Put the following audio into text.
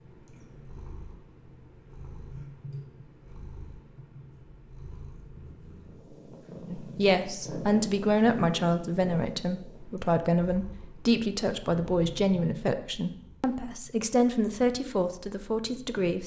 "Yes, and to be grown up, my child, to venerate him," replied Glenarvan, deeply touched by the boy's genuine affection. The compass extended from the 34th to the 40th degree of